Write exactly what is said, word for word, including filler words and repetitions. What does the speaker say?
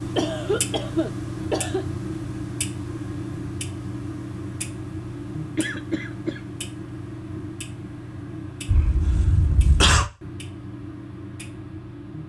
(no speech)